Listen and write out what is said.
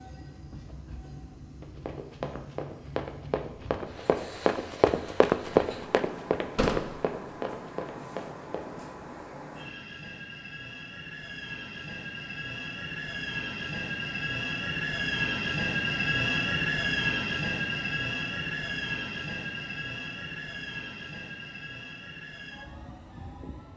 (no speech)